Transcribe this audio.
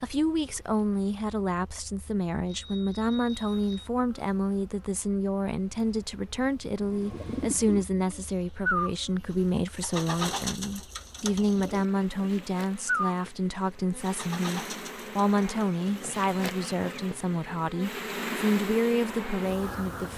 A few weeks only had elapsed since the marriage when Madame Montoni informed Emily that the Signor intended to return to Italy as soon as the necessary preparation could be made for so long a journey. This evening, Madame Montoni danced, laughed, and talked incessantly, while Montoni, silent, reserved, and somewhat haughty, seemed weary of the parade and of the